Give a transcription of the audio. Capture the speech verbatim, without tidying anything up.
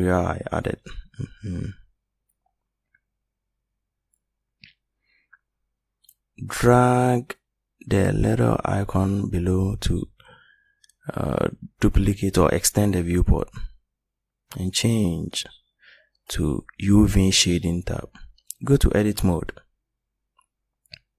Yeah, I added. Mm-hmm. Drag the little icon below to uh, duplicate or extend the viewport and change to U V shading tab. Go to edit mode.